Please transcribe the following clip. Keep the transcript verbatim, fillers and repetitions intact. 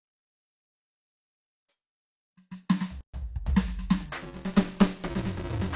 (no speech)